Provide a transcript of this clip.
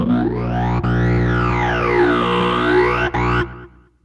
(no speech)